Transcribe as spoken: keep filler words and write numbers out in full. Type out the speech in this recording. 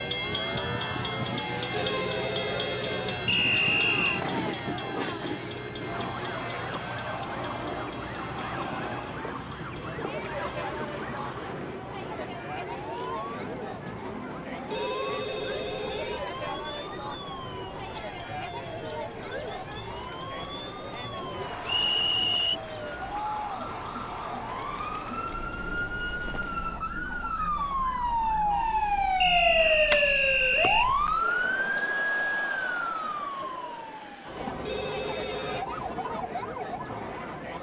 (no speech)